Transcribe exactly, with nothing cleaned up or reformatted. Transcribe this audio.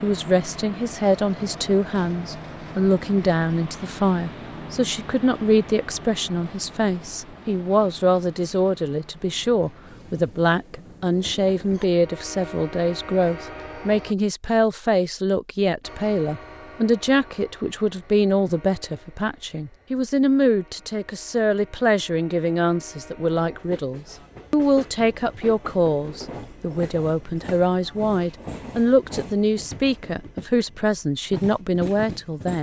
He was resting his head on his two hands and looking down into the fire, so she could not read the expression on his face. He was rather disorderly, to be sure, with a black, unshaven beard of several days' growth, making his pale face look yet paler, and a jacket which would have been all the better for patching. He was in a mood to take a surly pleasure in giving answers that were like riddles. "Who will take up your cause?" The widow opened her eyes wide and looked at the new speaker, of whose presence she had not been aware till then.